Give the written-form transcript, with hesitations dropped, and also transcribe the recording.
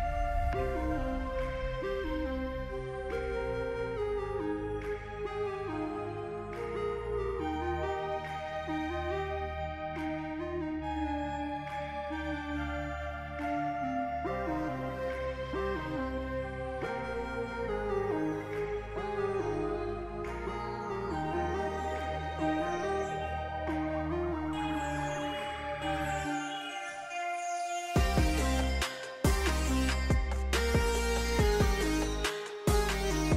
(no speech)